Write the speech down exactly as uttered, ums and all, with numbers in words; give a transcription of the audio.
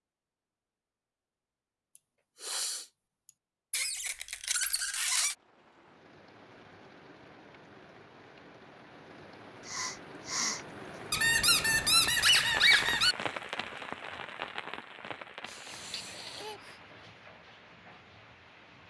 (no speech)